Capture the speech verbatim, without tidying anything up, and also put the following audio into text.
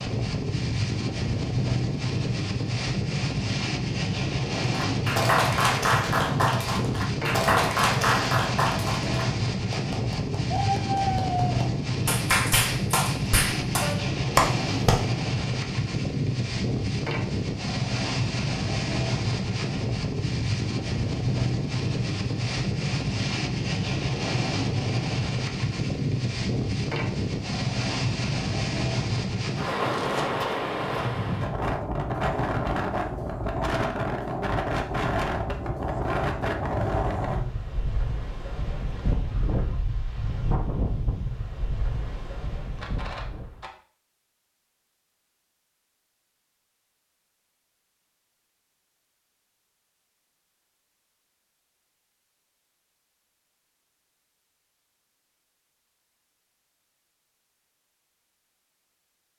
(no speech)